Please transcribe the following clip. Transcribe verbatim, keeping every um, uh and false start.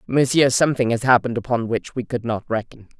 Monsieur, something has happened upon which we could not reckon.